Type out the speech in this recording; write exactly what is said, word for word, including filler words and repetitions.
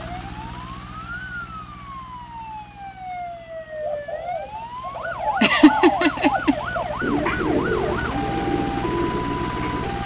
(no speech)